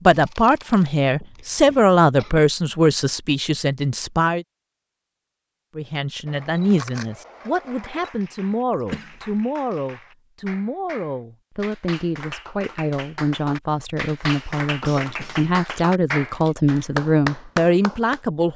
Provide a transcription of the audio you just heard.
But apart from her, several other persons were suspicious and inspired apprehension and uneasiness. What would happen tomorrow? Tomorrow? Philip indeed was quite idle when John Foster opened the parlour door and half-doubtedly called him into the room. Her implacable